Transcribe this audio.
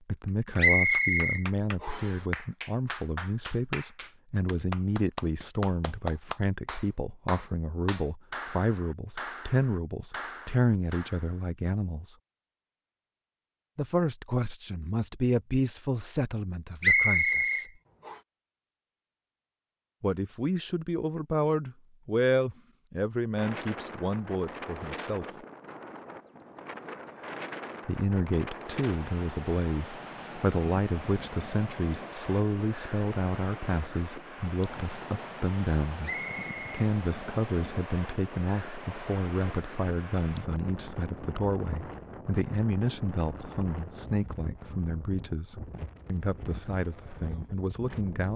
At the Mikhailovsky, a man appeared with an armful of newspapers and was immediately stormed by frantic people offering a ruble, 5 rubles, 10 rubles, tearing at each other like animals. The first question must be a peaceful settlement of the crisis. What if we should be overpowered? Well, every man keeps 1 bullet for himself. The inner gate, too, there was a blaze, by the light of which the sentries slowly spelled out our passes and looked us up and down. Canvas covers had been taken off the 4 rapid-fire guns on each side of the doorway, and the ammunition belts hung snake-like from their breeches. I up the side of the thing and was looking down